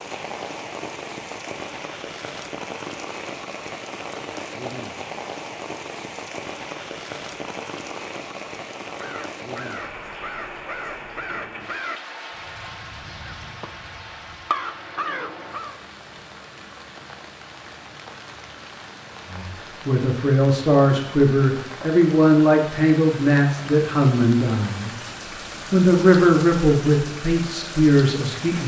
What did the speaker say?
Where the frail stars quiver, every one like tangled gnats that hum and die. When the river rippled with faint squeers of sweet